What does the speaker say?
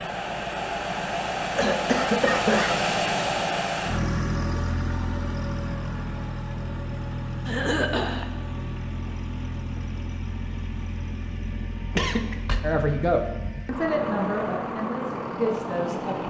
Wherever you go. Infinite number of endless vistas of